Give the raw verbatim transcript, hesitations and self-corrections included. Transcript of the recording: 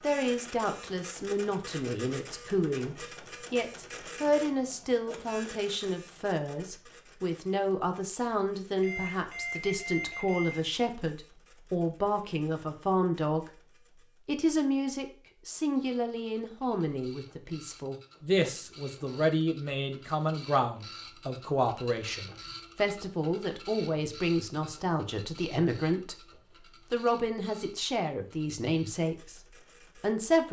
There is doubtless monotony in its cooing, yet heard in a still plantation of firs, with no other sound than perhaps the distant call of a shepherd or barking of a farm dog, it is a music singularly in harmony with the peaceful. This was the ready-made common ground of cooperation. Festival that always brings nostalgia to the emigrant. The robin has its share of these namesakes, and several